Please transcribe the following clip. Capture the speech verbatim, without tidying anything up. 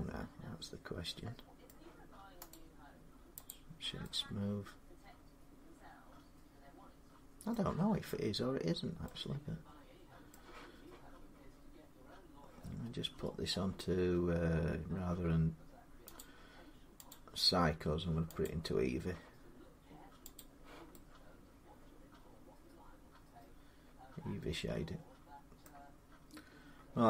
No, that's the question. Should it smooth? I don't know if it is or it isn't actually, but let me just put this onto uh, rather than Psychos, I'm going to put it into Eevee. Eevee shading. Well,